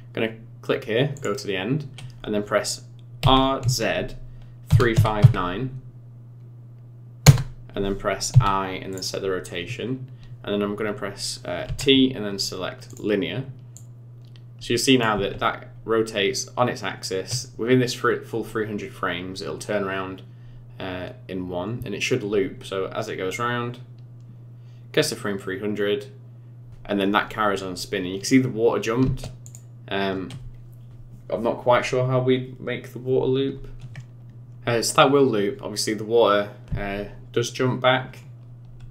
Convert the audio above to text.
I'm going to click here, go to the end, and then press RZ359, and then press I, and then set the rotation. And then I'm going to press T, and then select linear. So you see now that that rotates on its axis. Within this full 300 frames, it'll turn around in one, and it should loop. So as it goes around, gets to frame 300, and then that carries on spinning. You can see the water jumped. I'm not quite sure how we make the water loop. So that will loop. Obviously the water does jump back.